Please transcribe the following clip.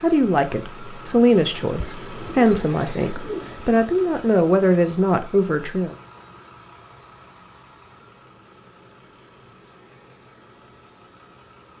How do you like it? Selena's choice. Handsome, I think, but I do not know whether it is not over-trim.